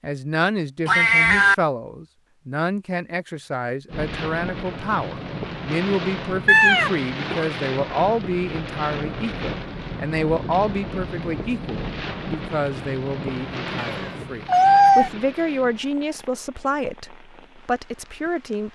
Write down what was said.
As none is different from his fellows, none can exercise a tyrannical power. Men will be perfectly free because they will all be entirely equal, and they will all be perfectly equal because they will be entirely free. With vigor your genius will supply it, but its purity